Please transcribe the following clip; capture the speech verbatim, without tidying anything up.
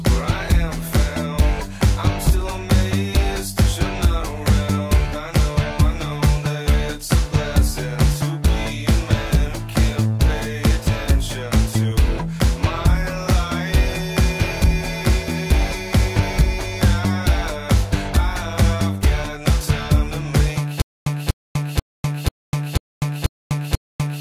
(no speech)